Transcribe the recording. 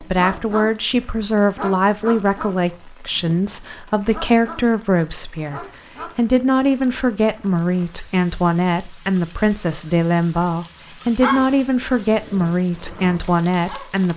but afterwards she preserved lively recollections of the character of Robespierre, and did not even forget Marie Antoinette and the Princess de Lamballe,